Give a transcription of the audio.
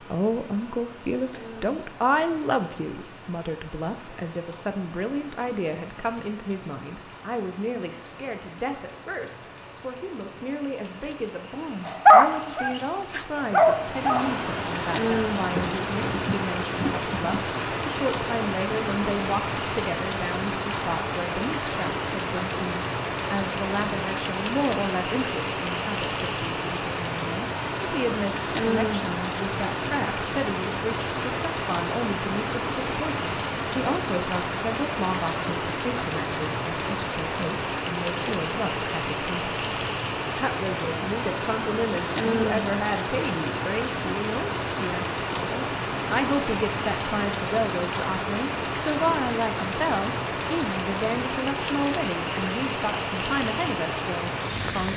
"Oh, Uncle Felix, don't I love you!" muttered Bluff, as if a sudden brilliant idea had come into his mind. "I was nearly scared to death at first, for he looked nearly as big as a bomb. I wouldn't be at all surprised if Teddy knew something about that flying business," he mentioned to Bluff, a short time later, when they walked together down to the spot where the meat shafts had been seen, as the latter had shown more or less interest in the habits of these recent animals. If he had missed connection with that trap, Teddy would have reached the Scott farm only to meet with disappointment. He also took several small boxes of safety matches into each of their coats, and made sure Bluff had his payment. "That was as neat a compliment as you ever had paid me, Frank, do you know?" he asked Calder. "I hope he gets that prize the railroads are offering. So far as I can tell, he has a dandy collection already, and we've got some time ahead of us still."